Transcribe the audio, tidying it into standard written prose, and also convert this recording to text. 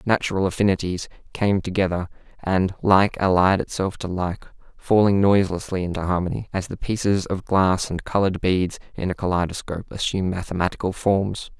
natural affinities came together, and like allied itself to like, falling noiselessly into harmony, as the pieces of glass and coloured beads in a kaleidoscope assume mathematical forms.